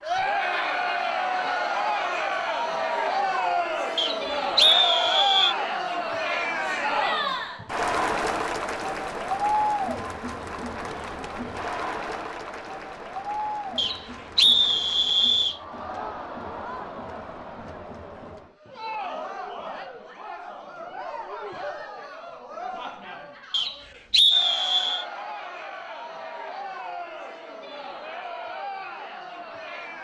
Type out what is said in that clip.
(no speech)